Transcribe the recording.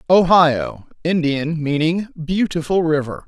Ohio, Indian meaning beautiful river.